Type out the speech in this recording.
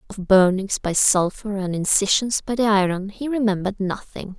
Of burnings by sulphur and incisions by the iron he remembered nothing.